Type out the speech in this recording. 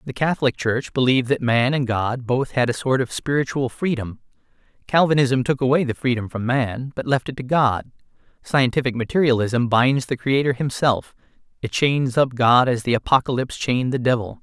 The Catholic Church believed that man and God both had a sort of spiritual freedom. Calvinism took away the freedom from man, but left it to God. Scientific materialism binds the Creator himself. It chains up God as the apocalypse chained the devil.